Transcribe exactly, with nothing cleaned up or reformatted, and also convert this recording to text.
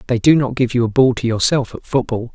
They do not give you a ball to yourself at football.